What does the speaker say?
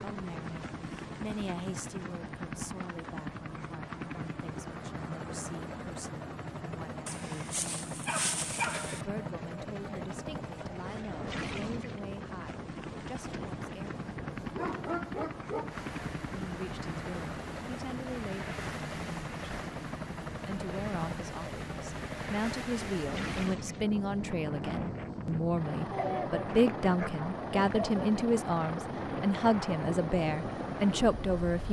Oh, Mary, many a hasty word comes sorely back on the heart and on things which shall never see in person from what has been. The bird woman told her distinctly to lie low and blaze away high, just towards Aaron. When he reached his room, he tenderly laid the fire and to wear off his awkwardness, mounted his wheel and went spinning on trail again, warmly, but big Duncan gathered him into his arms and hugged him as a bear, and choked over a few